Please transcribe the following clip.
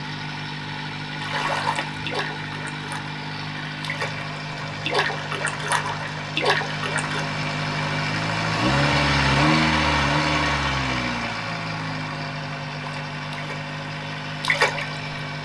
(no speech)